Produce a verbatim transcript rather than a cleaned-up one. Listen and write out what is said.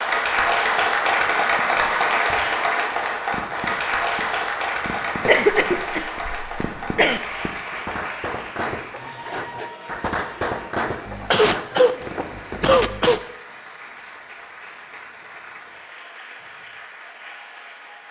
(no speech)